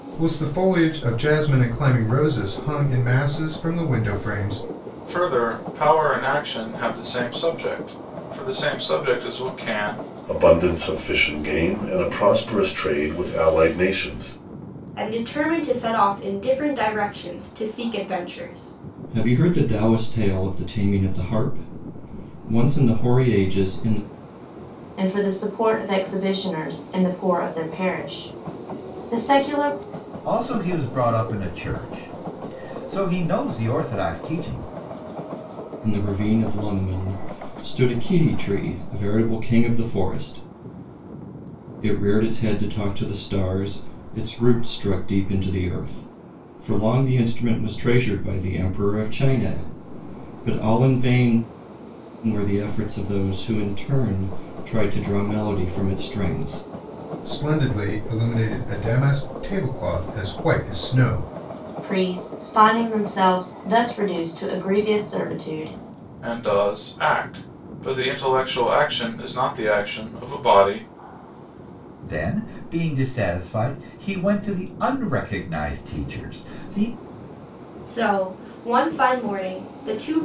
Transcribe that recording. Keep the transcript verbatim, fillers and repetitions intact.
was the foliage of jasmine and climbing roses hung in masses from the window frames. Further, power and action have the same subject, for the same subject is what can. Abundance of fish and game, and a prosperous trade with allied nations. And determined to set off in different directions to seek adventures. Have you heard the Taoist tale of the taming of the harp? Once in the hoary ages, in and for the support of exhibitioners and the poor of their parish. The secular... Also, he was brought up in a church, so he knows the Orthodox teachings. In the ravine of Lungmen stood a kiri tree, a veritable king of the forest. It reared its head to talk to the stars, its roots struck deep into the earth. For long the instrument was treasured by the Emperor of China, but all in vain were the efforts of those who in turn tried to draw melody from its strings. Splendidly illuminated a damask tablecloth as white as snow. Priests, finding themselves thus reduced to a grievous servitude, and does act, but the intellectual action is not the action of a body. Then, being dissatisfied, he went to the unrecognized teachers. The... So, one fine morning, the two